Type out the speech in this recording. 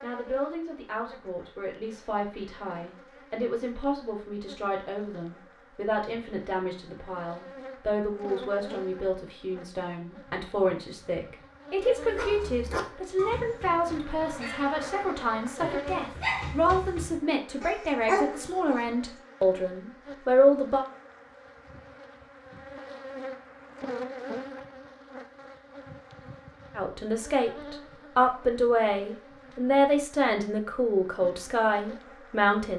Now the buildings of the outer court were at least 5 feet high, and it was impossible for me to stride over them without infinite damage to the pile, though the walls were strongly built of hewn stone and 4 inches thick. It is computed that 11,000 persons have at several times suffered death, rather than submit to break their eggs at the smaller end. Cauldron, where all the out and escaped, up and away, and there they stand in the cool, cold sky, mountains.